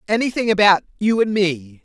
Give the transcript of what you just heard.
anything about you and me.